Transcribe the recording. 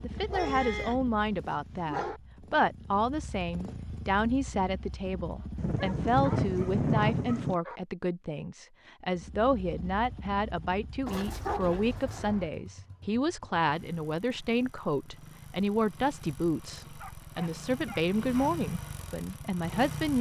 The fiddler had his own mind about that, but all the same, down he sat at the table, and fell to with knife and fork at the good things, as though he had not had a bite to eat for a week of Sundays. He was clad in a weather-stained coat, and he wore dusty boots, and the servant bade him good morning, and my husband